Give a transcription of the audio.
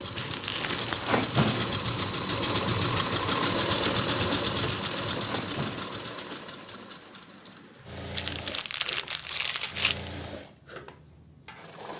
(no speech)